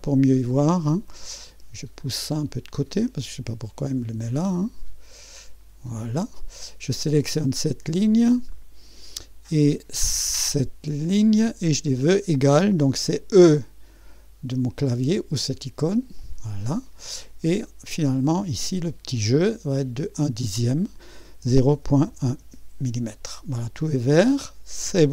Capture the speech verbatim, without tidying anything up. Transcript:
pour mieux y voir. Hein. Je pousse ça un peu de côté, parce que je ne sais pas pourquoi il me le met là. Hein. Voilà. Je sélectionne cette ligne et cette ligne, et je les veux égales, donc c'est E de mon clavier, ou cette icône. Voilà. Et finalement, ici, le petit jeu va être de un dixième, zéro virgule un millimètre. Voilà, tout est vert, c'est bon.